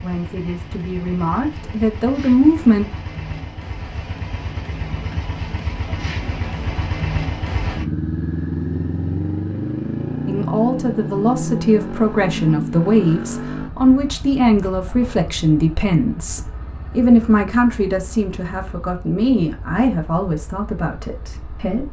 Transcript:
Whence it is to be remarked that though the movement alter the velocity of progression of the waves, on which the angle of reflection depends. Even if my country does seem to have forgotten me, I have always thought about it.